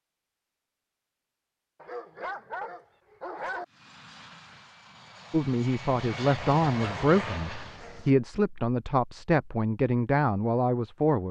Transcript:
Told me he thought his left arm was broken. He had slipped on the top step when getting down while I was forward.